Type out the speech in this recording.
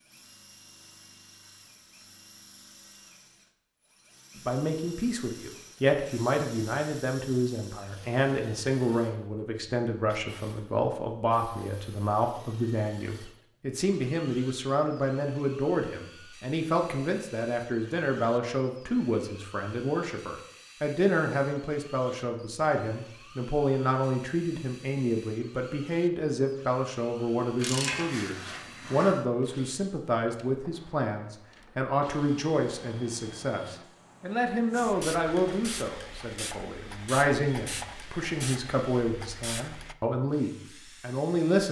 by making peace with you. Yet he might have united them to his empire, and in a single reign would have extended Russia from the Gulf of Bothnia to the mouth of the Danube. It seemed to him that he was surrounded by men who adored him, and he felt convinced that, after his dinner, Balashov too was his friend and worshipper. At dinner, having placed Balashov beside him, Napoleon not only treated him amiably, but behaved as if Balashov were one of his own courtiers, one of those who sympathized with his plans and ought to rejoice in his success. "And let him know that I will do so," said Napoleon, rising and pushing his cup away with his hand. "Go and leave, and only listen